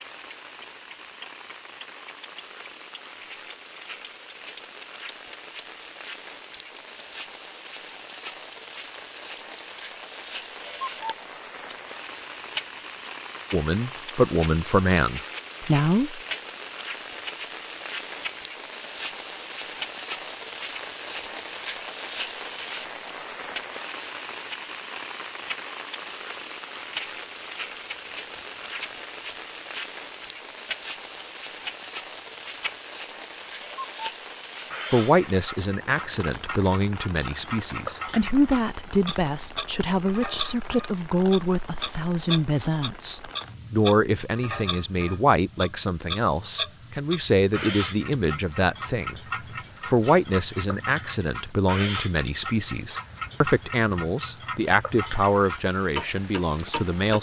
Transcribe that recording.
Woman, but woman for man. Now? For whiteness is an accident belonging to many species. And who that did best should have a rich circlet of gold worth 1,000 bezants. Nor if anything is made white like something else, can we say that it is the image of that thing. For whiteness is an accident belonging to many species. Perfect animals, the active power of generation belongs to the male